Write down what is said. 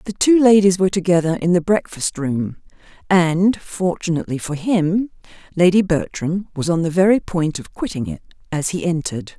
The two ladies were together in the breakfast room, and, fortunately for him, Lady Bertram was on the very point of quitting it as he entered.